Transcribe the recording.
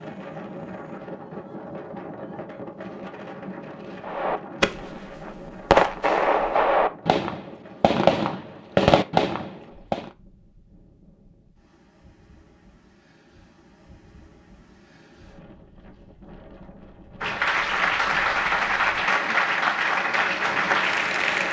(no speech)